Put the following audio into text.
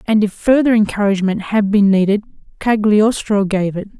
and if further encouragement had been needed, Cagliostro gave it.